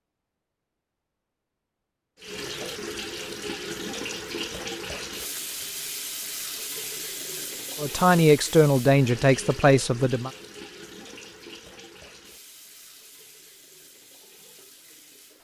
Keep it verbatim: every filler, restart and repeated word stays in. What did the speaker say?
A tiny external danger takes the place of the demand.